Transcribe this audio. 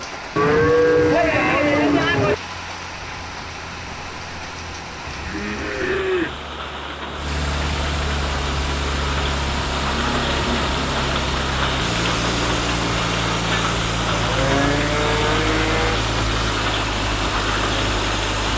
(no speech)